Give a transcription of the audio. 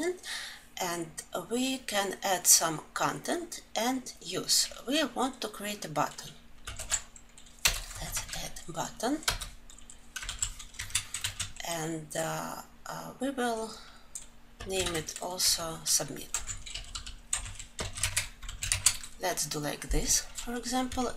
and we can add some content and use. We want to create a button. Let's add a button, and we will name it also submit. Let's do like this, for example,